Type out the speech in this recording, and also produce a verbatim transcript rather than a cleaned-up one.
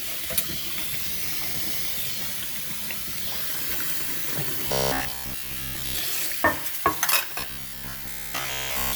(no speech)